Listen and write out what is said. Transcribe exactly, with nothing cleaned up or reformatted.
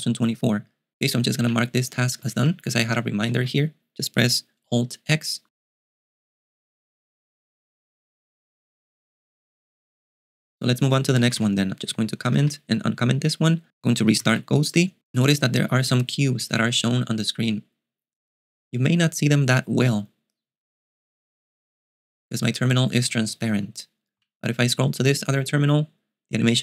twenty-four. Okay, so I'm just going to mark this task as done because I had a reminder here. Just press Alt X. So let's move on to the next one then. I'm just going to comment and uncomment this one. I'm going to restart Ghosty. Notice that there are some cubes that are shown on the screen. You may not see them that well because my terminal is transparent. But if I scroll to this other terminal, the animation